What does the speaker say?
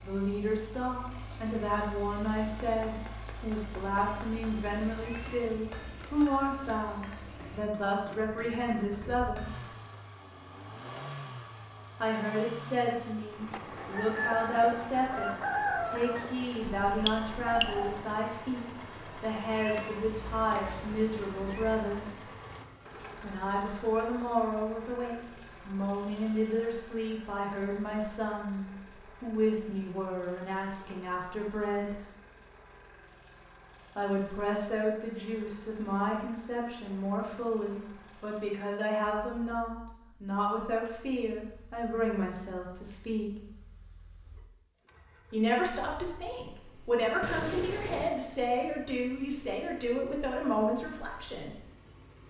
The leader stopped, and to that one I said, who was blaspheming venomously still, Who art thou, that thus reprehendest others? I heard it said to me, Look how thou steppest, take heed thou do not trample with thy feet the heads of the tide's miserable brothers. When I before the morrow was awake, moaning amid their sleep, I heard my sons, who with me were, and asking after bread. I would press out the juice of my conception more fully, but because I have them not without fear, I bring myself to speak. You never stop to think. Whatever comes into your head to say or do, you say or do it without a moment's reflection.